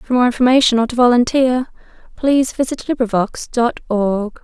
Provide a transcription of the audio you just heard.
For more information or to volunteer, please visit LibriVox.org.